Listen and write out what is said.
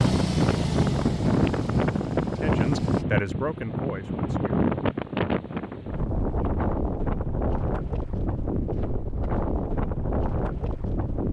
Tensions that his broken voice would spew.